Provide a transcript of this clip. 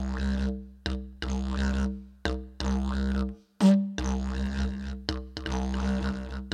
(no speech)